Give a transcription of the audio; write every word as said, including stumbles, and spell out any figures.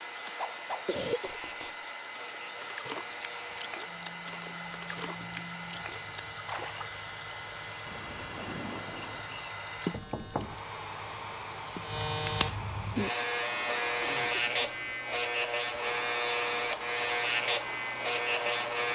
(no speech)